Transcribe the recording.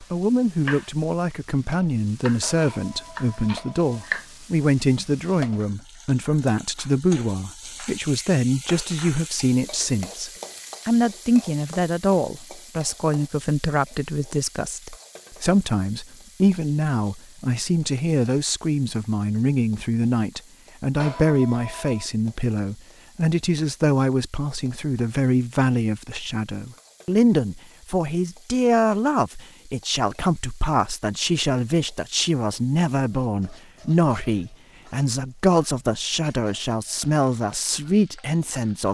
A woman who looked more like a companion than a servant opened the door. We went into the drawing room, and from that to the boudoir, which was then just as you have seen it since. "I'm not thinking of that at all," Raskolnikov interrupted with disgust. Sometimes, even now, I seem to hear those screams of mine ringing through the night, and I bury my face in the pillow, and it is as though I was passing through the very valley of the shadow. "Linden, for his dear love, it shall come to pass that she shall wish that she was never born, nor he, and the gods of the shadow shall smell the sweet incense of